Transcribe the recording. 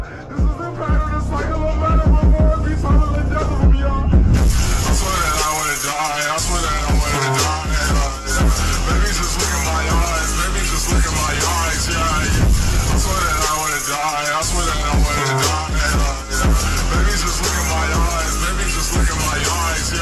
(no speech)